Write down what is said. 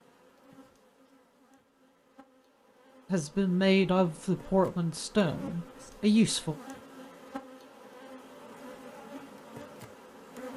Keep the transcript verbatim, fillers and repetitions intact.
has been made of the Portland stone, a useful